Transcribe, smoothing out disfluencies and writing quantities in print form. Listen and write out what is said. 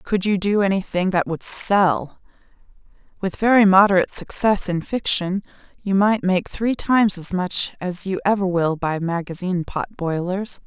Could you do anything that would sell? With very moderate success in fiction, you might make 3 times as much as you ever will by magazine pot boilers.